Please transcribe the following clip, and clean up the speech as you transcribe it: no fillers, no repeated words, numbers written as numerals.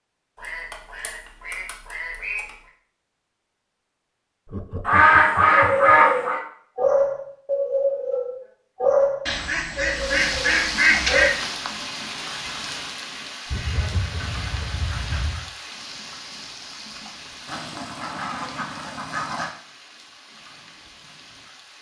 (no speech)